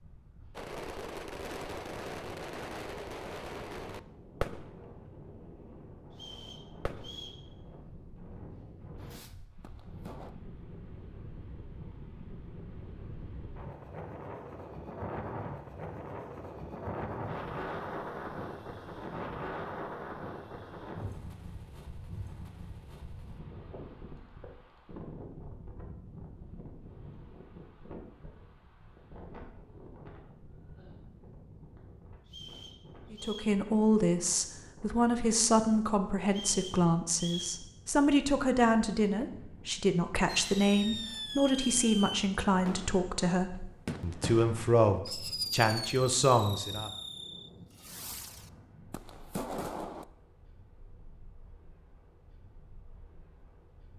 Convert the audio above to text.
He took in all this with one of his sudden comprehensive glances. Somebody took her down to dinner. She did not catch the name, nor did he seem much inclined to talk to her. To and fro, chant your songs in our...